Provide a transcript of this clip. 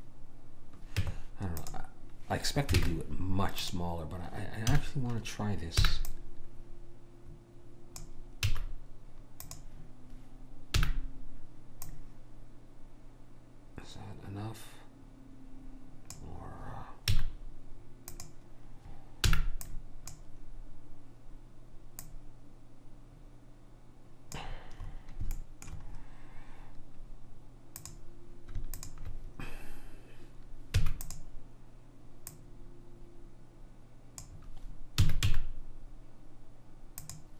I don't know. I expected to do it much smaller, but I actually want to try this. Is that enough? Or